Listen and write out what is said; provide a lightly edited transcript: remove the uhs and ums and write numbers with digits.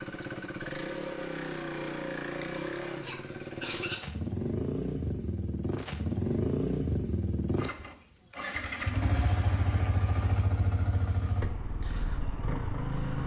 (no speech)